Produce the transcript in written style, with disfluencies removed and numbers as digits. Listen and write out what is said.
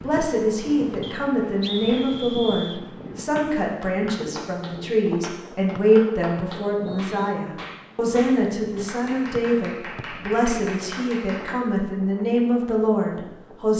Blessed is he that cometh in the name of the Lord. Some cut branches from the trees, and waved them before Mosiah. Hosanna to the Son of David. Blessed is he that cometh in the name of the Lord. Hosanna